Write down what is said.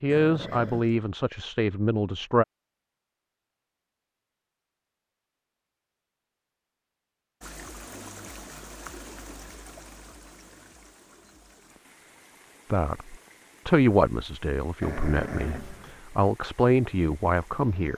He is, I believe, in such a state of mental distress. That. Tell you what, Mrs. Dale, if you'll permit me, I'll explain to you why I've come here.